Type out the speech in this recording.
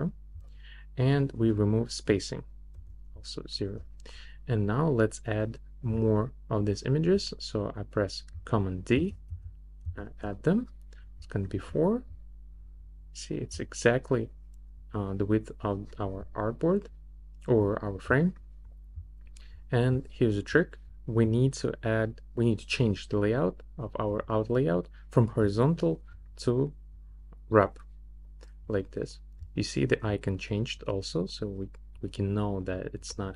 and we remove spacing, also 0. And now let's add more of these images. So I press Command D, add them. It's going to be 4. See, it's exactly the width of our artboard or our frame. And here's a trick: we need to change the layout of our out layout from horizontal to wrap, like this. You see the icon changed also, so we can know that it's not